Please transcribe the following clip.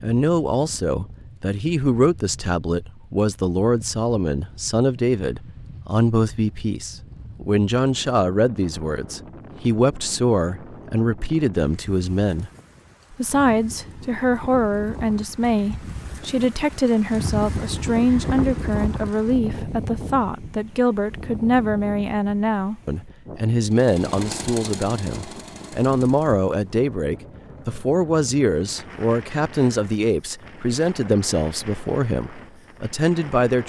And know also that he who wrote this tablet was the Lord Solomon, son of David. On both be peace." When Janshah read these words, he wept sore and repeated them to his men. Besides, to her horror and dismay, she detected in herself a strange undercurrent of relief at the thought that Gilbert could never marry Anna now. And his men on the stools about him. And on the morrow at daybreak, the 4 wazirs, or captains of the apes, presented themselves before him, attended by their